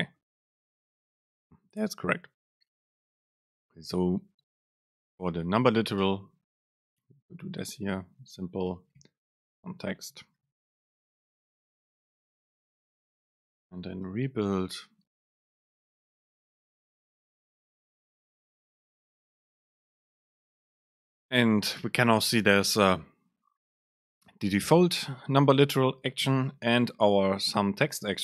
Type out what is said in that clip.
That's correct. Okay, so for the number literal, we'll do this here, simple context. And then rebuild. And we can now see there's the default number literal action and our sum text action.